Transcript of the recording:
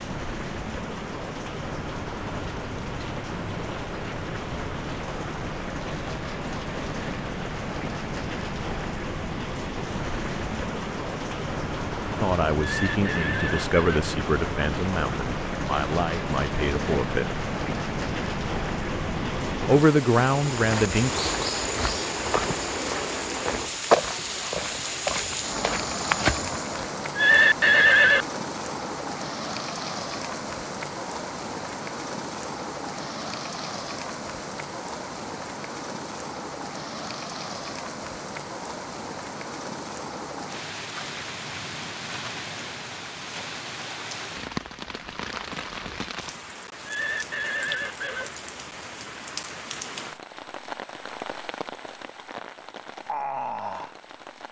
Thought I was seeking aid to discover the secret of Phantom Mountain. My life might pay the forfeit. Over the ground ran the dinks.